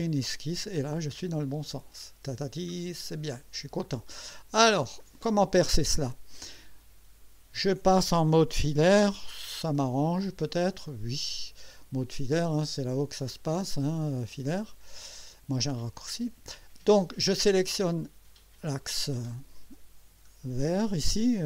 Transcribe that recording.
une esquisse et là je suis dans le bon sens. Tatati, c'est bien, je suis content. Alors, comment percer cela? Je passe en mode filaire, ça m'arrange peut-être, oui. Mode filaire, hein, c'est là-haut que ça se passe, hein, filaire. Moi j'ai un raccourci. Donc je sélectionne l'axe vert ici,